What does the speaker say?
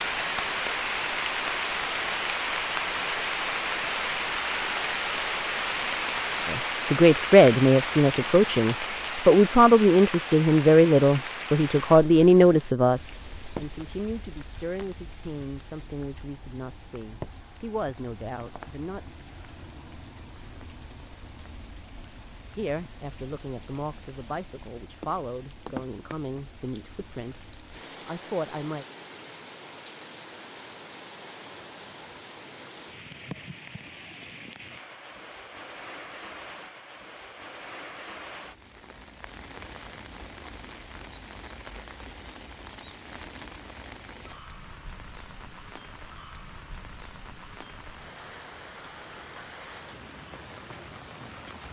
The great Fred may have seen us approaching, but we probably interested him very little, for he took hardly any notice of us, and continued to be stirring with his cane something which we could not see. He was, no doubt, but not... Here, after looking at the marks of the bicycle which followed, going and coming, the neat footprints, I thought I might...